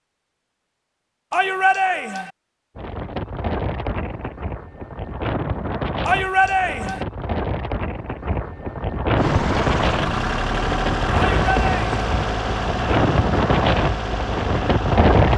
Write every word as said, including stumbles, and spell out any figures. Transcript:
Are you ready? Are you ready?